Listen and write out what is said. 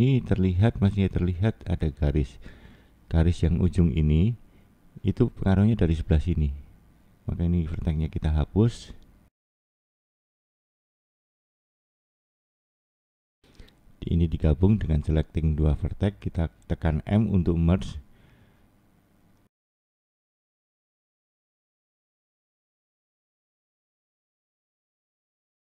Ini masih terlihat ada garis yang ujung ini, itu pengaruhnya dari sebelah sini. Maka ini vertexnya kita hapus. Ini digabung dengan selecting 2 vertex, kita tekan M untuk merge.